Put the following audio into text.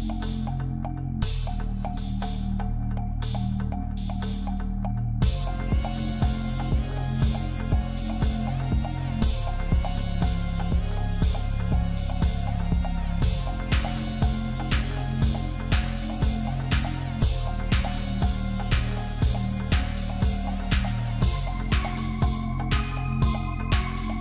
(no speech)